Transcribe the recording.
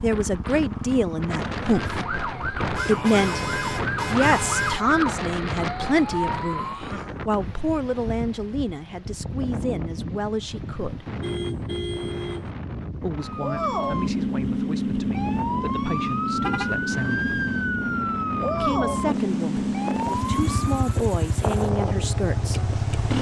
There was a great deal in that poof. It meant, yes, Tom's name had plenty of room, while poor little Angelina had to squeeze in as well as she could. All was quiet, and Mrs. Weymouth whispered to me that the patient still slept soundly. Came a second woman, with 2 small boys hanging at her skirts.